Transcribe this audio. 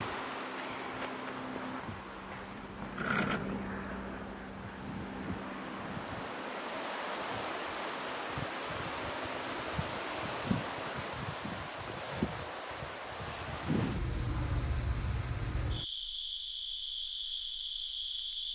(no speech)